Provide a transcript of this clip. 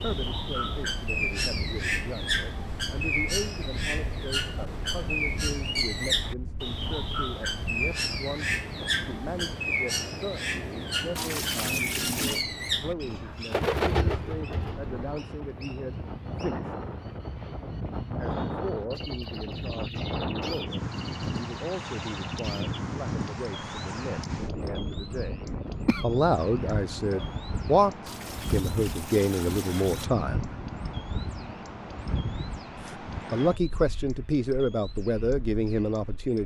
Urban explained hastily that he hadn't really drunk it, under the aid of an anecdote about a cousin of his who had met Winston Churchill at Kiev once, he managed to get certainly several times a year, blowing his nose seriously and announcing that he had finished. As before, he would be in charge of the resort. He would also be required to flatten the weights of the net at the end of the day. Aloud, I said, "What?" in the hope of gaining a little more time. A lucky question to Peter about the weather, giving him an opportunity